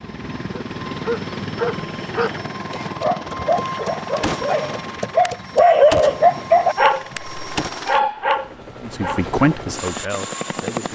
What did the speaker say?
Too frequent this hotel.